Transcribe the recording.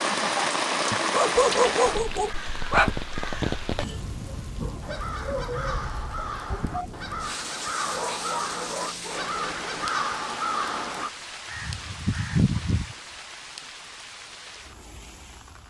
(no speech)